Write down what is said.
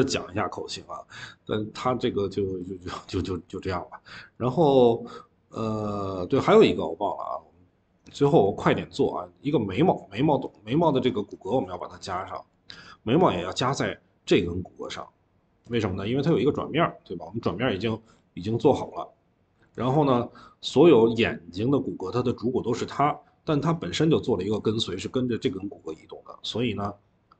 讲一下口型啊，但他这个就这样吧。然后对，还有一个我忘了啊，最后我快点做啊，一个眉毛的这个骨骼我们要把它加上，眉毛也要加在这根骨骼上，为什么呢？因为它有一个转面，对吧？我们转面已经做好了。然后呢，所有眼睛的骨骼它的主骨都是它，但它本身就做了一个跟随，是跟着这根骨骼移动的，所以呢，